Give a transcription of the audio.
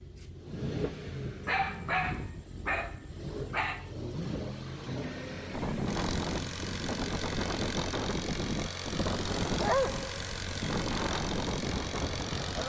(no speech)